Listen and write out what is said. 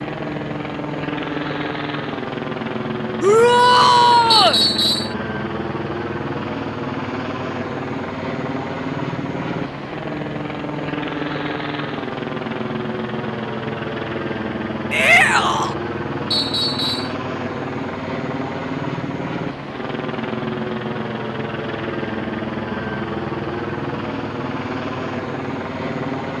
Roar!